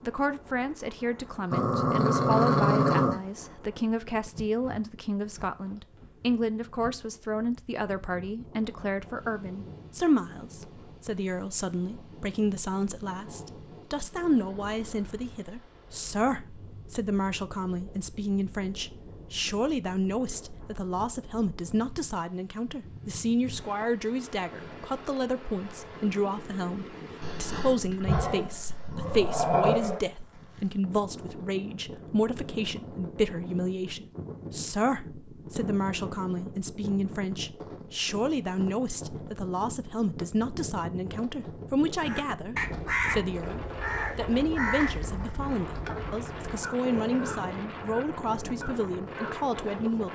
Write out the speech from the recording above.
The court of France adhered to Clement, and was followed by its allies, the King of Castile and the King of Scotland. England, of course, was thrown into the other party, and declared for Urban. "Sir Myles," said the Earl suddenly, breaking the silence at last, "dost thou know why I sent for thee hither?" "Sir," said the Marshal calmly, and speaking in French, "surely thou knowest that the loss of helmet does not decide an encounter." The senior squire drew his dagger, cut the leather points, and drew off the helm, disclosing the knight's face, a face white as death, and convulsed with rage, mortification, and bitter humiliation. "Sir," said the Marshal calmly, and speaking in French, "surely thou knowest that the loss of helmet does not decide an encounter." "From which I gather," said the Earl, "that many adventures have befallen thee." With Gascoyne running beside him, rode across to his pavilion and called to Edmund Wilton.